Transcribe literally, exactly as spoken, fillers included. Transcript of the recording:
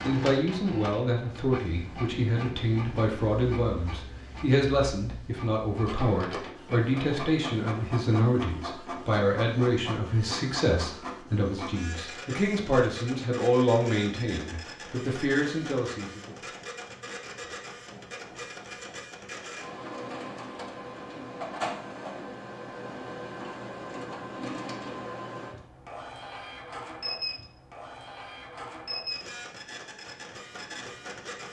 And by using well that authority which he had attained by fraud and violence, he has lessened, if not overpowered, our detestation of his minorities by our admiration of his success and of his genius. The king's partisans had all along maintained that the fears and jealousies of